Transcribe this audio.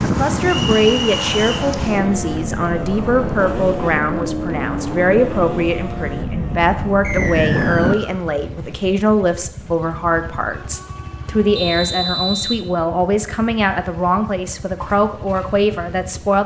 A cluster of brave yet cheerful pansies on a deeper purple ground was pronounced very appropriate and pretty, and Beth worked away early and late with occasional lifts over hard parts through the airs at her own sweet will, always coming out at the wrong place with a croak or a quaver that spoiled